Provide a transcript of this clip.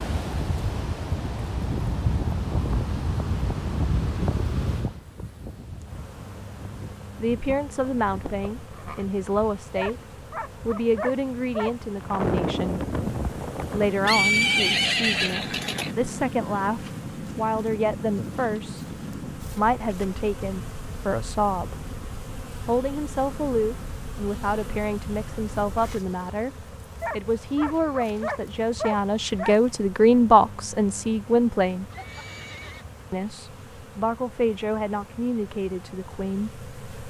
The appearance of the Mountebank, in his lowest state, would be a good ingredient in the combination. Later on, this second laugh, wilder yet than the first, might have been taken for a sob. Holding himself aloof, and without appearing to mix himself up in the matter, it was he who arranged that Josiana should go to the Green Box and see Gwynplaine. Barkilphedro had not communicated to the Queen